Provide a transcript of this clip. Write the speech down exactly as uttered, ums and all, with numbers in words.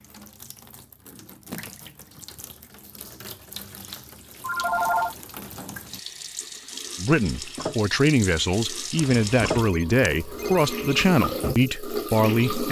Britain, or trading vessels, even at that early day, crossed the Channel. Wheat, barley,